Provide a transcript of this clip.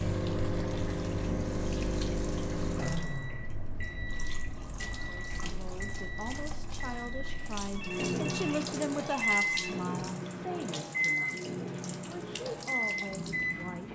Alice rose with almost childish pride, and she looked at him with a half smile. "Say, Mr. Mouse, was she always white?"